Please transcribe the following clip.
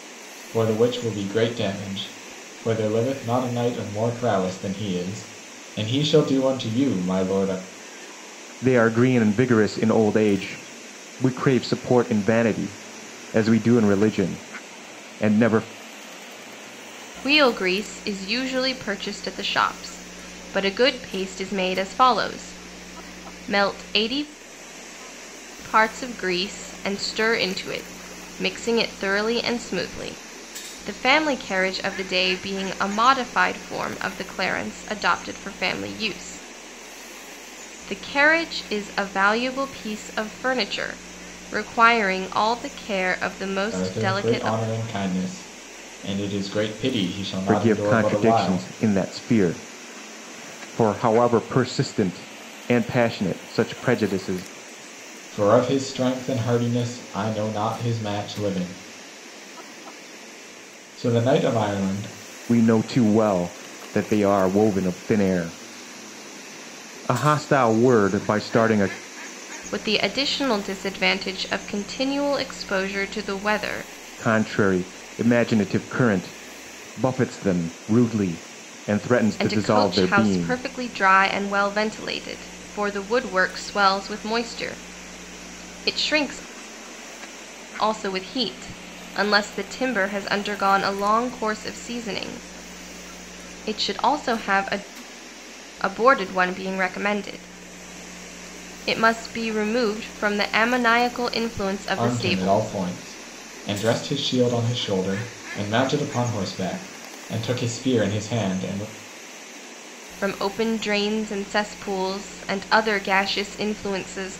for the which will be great damage. For there liveth not a knight of more prowess than he is, and he shall do unto you, my lord. They are green and vigorous in old age. We crave support in vanity, as we do in religion, and never. Wheel grease is usually purchased at the shops, but a good paste is made as follows. Melt 80 parts of grease and stir into it, mixing it thoroughly and smoothly. The family carriage of the day being a modified form of the clarence adopted for family use. The carriage is a valuable piece of furniture, requiring all the care of the most delicate honor and kindness, and it is great pity he shall not forgive contradictions in that sphere. For however persistent and passionate such prejudices, for of his strength and hardiness I know not his match living. So the Knight of Ireland, we know too well that they are woven of thin air. A hostile word by starting a with the additional disadvantage of continual exposure to the weather. Contrary, imaginative current buffets them rudely and threatens to dissolve their being. And a coach house perfectly dry and well ventilated, for the woodwork swells with moisture. It shrinks also with heat, unless the timber has undergone a long course of seasoning. It should also have a boarded one being recommended. It must be removed from the ammoniacal influence of the stable. Armed him at all points, and dressed his shield on his shoulder, and mounted upon horseback, and took his spear in his hand, and from open drains and cesspools and other gaseous influences